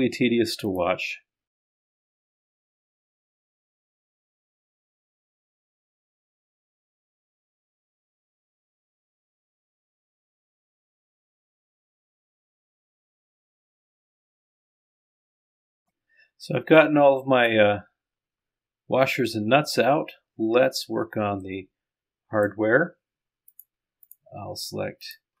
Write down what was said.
tedious to watch. So I've gotten all of my washers and nuts out. Let's work on the hardware. I'll select